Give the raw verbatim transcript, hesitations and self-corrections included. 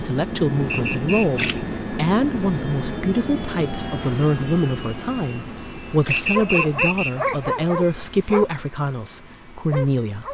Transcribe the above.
intellectual movement in Rome, and one of the most beautiful types of the learned women of her time was the celebrated daughter of the elder Scipio Africanus, Cornelia.